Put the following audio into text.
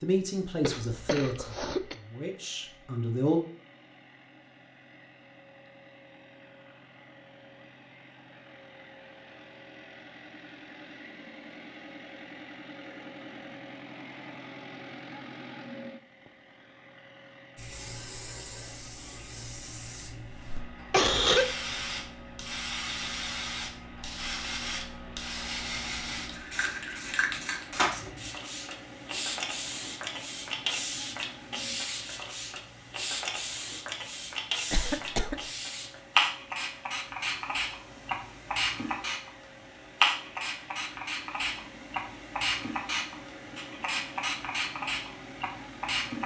The meeting place was a theatre, which, under the old...